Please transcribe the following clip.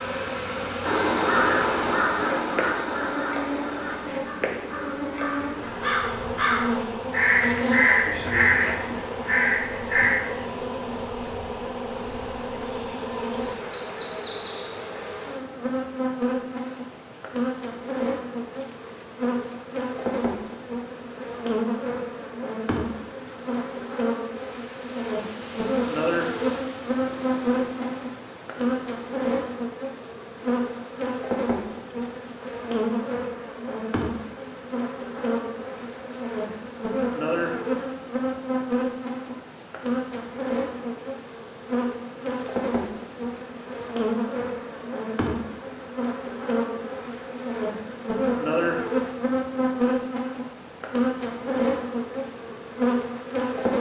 (no speech)